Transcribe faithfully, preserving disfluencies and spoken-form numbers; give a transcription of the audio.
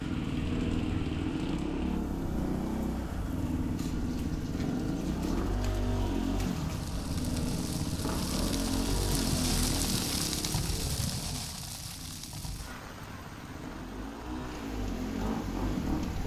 (no speech)